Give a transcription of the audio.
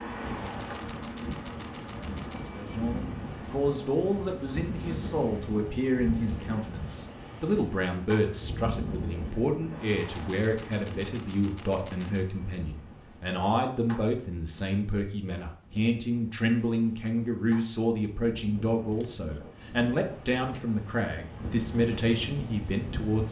Caused all that was in his soul to appear in his countenance. The little brown bird strutted with an important air to where it had a better view of Dot and her companion, and eyed them both in the same perky manner. Panting, trembling Kangaroo saw the approaching dog also, and leapt down from the crag. With this meditation he bent towards